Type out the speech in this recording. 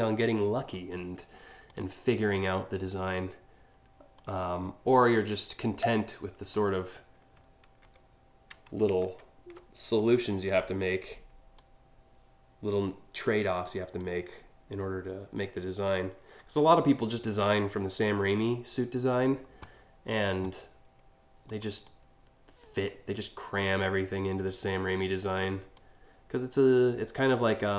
on getting lucky and figuring out the design, or you're just content with the sort of little solutions you have to make, little trade-offs you have to make in order to make the design. Because a lot of people just design from the Sam Raimi suit design, and they just cram everything into the Sam Raimi design, because it's kind of like